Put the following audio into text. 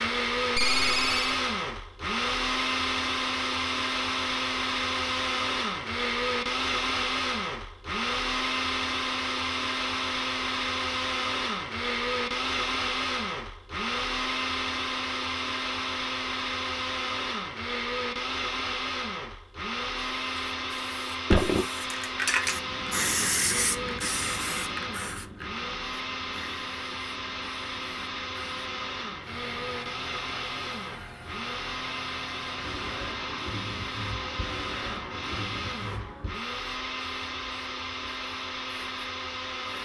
(no speech)